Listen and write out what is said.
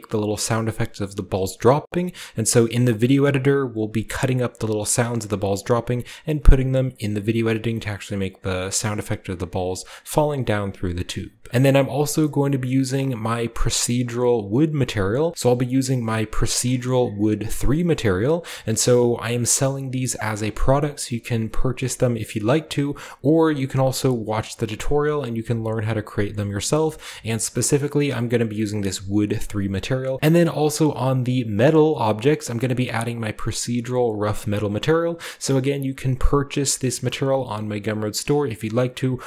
the little sound effect of the balls dropping, and so in the video editor we'll be cutting up the little sounds of the balls dropping and putting them in the video editing to actually make the sound effect of the balls falling down through the tube. And then I'm also going to be using my procedural wood material, so I'll be using my procedural wood 3 material, and so I am selling these as a product, so you can purchase them if you'd like to, or you can also watch the tutorial and you can learn how to create them yourself. And specifically I'm going to be using this wood 3 material. And then also on the metal objects, I'm going to be adding my procedural rough metal material. So again, you can purchase this material on my Gumroad store if you'd like to,